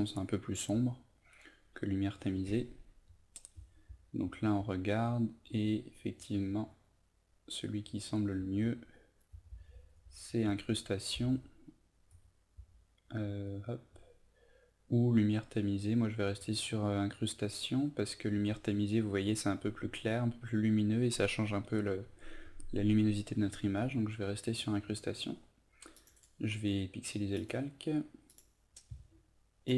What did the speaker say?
C'est un peu plus sombre que lumière tamisée. Donc là on regarde et effectivement celui qui semble le mieux c'est incrustation ou lumière tamisée. Moi je vais rester sur incrustation parce que lumière tamisée vous voyez c'est un peu plus clair, un peu plus lumineux et ça change un peu la luminosité de notre image. Donc je vais rester sur incrustation. Je vais pixeliser le calque.